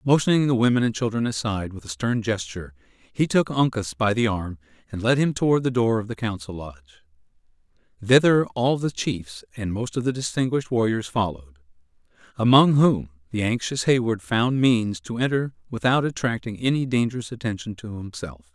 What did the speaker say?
Motioning the women and children aside with a stern gesture, he took Uncas by the arm and led him toward the door of the council lodge. Thither all the chiefs and most of the distinguished warriors followed, among whom the anxious Heyward found means to enter without attracting any dangerous attention to himself.